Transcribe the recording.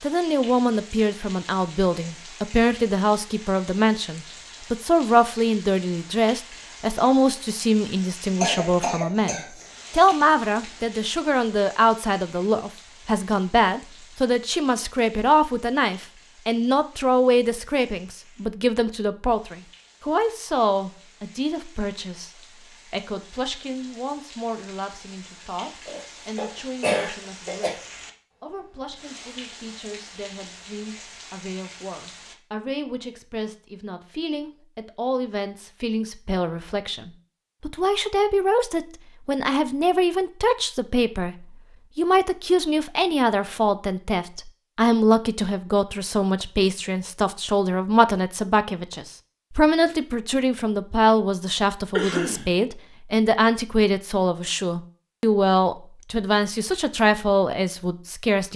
Suddenly a woman appeared from an outbuilding, apparently the housekeeper of the mansion, but so roughly and dirtily dressed as almost to seem indistinguishable from a man. Tell Mavra that the sugar on the outside of the loaf has gone bad, so that she must scrape it off with a knife, and not throw away the scrapings, but give them to the poultry." "Quite so, a deed of purchase," echoed Plushkin, once more relapsing into thought and the chewing motion of the lips. Over Plushkin's wooden features there had gleamed a ray of warmth, a ray which expressed, if not feeling, at all events, feeling's pale reflection. "But why should I be roasted when I have never even touched the paper? You might accuse me of any other fault than theft. I am lucky to have got through so much pastry and stuffed shoulder of mutton at Sabakevich's." Prominently protruding from the pile was the shaft of a wooden spade and the antiquated sole of a shoe. Well, to advance you such a trifle as would scarcely